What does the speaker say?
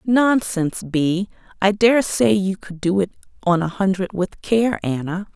"Nonsense, Bee. I dare say you could do it on 100 with care, Anna."